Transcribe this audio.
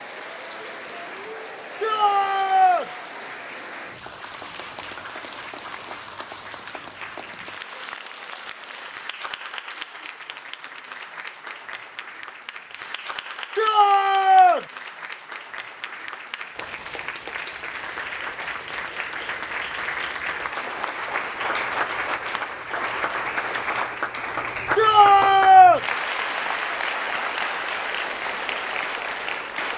Good! Good! Good!